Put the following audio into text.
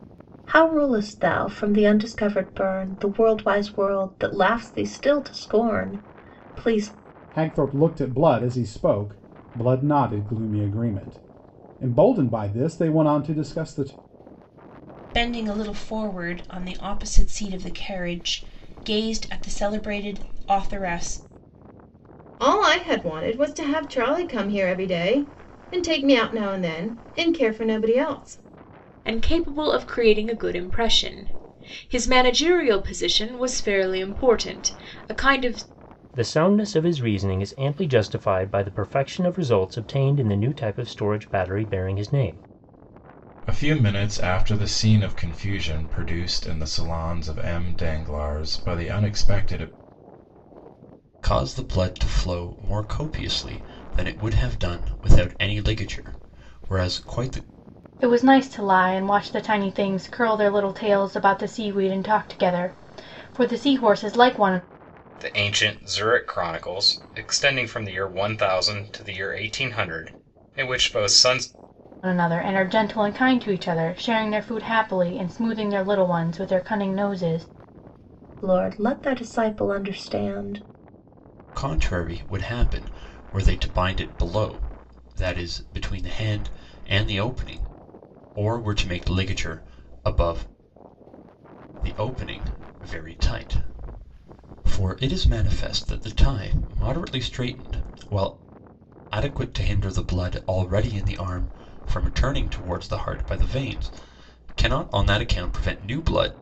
How rulest thou from the undiscovered burn The world wise world that laughs thee still to scorn? Please. Hagthorpe looked at Blood as he spoke. Blood nodded gloomy agreement. Emboldened by this, they went on to discuss the... Bending a little forward on the opposite seat of the carriage, gazed at the celebrated authoress. All I had wanted was to have Charlie come here every day, and take me out now and then, and care for nobody else. And capable of creating a good impression. His managerial position was fairly important, a kind of... The soundness of his reasoning is amply justified by the perfection of results obtained in the new type of storage battery bearing his name. A few minutes after the scene of confusion produced in the salons of M. Danglars by the unexpected caused the blood to flow more copiously than it would have done without any ligature, whereas quite the... It was nice to lie and watch the tiny things curl their little tails about the seaweed and talk together, for the seahorses like one. The ancient Zurich chronicles, extending from the year 1000 to the year 1800, in which both sons one another and are gentle and kind to each other, sharing their food happily and smoothing their little ones with their cunning noses. Lord, let thy disciple understand. Contrary would happen were they to bind it below, that is, between the hand and the opening, or were to make ligature above the opening very tight. For it is manifest that the tie, moderately straightened, while adequate to hinder the blood already in the arm from returning towards the heart by the veins, cannot on that account prevent new blood